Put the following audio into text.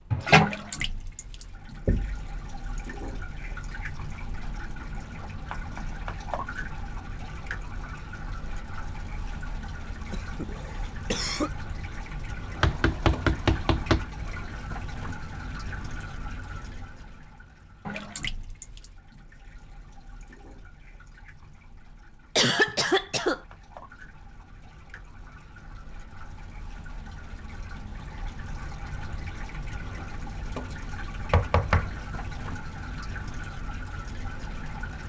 (no speech)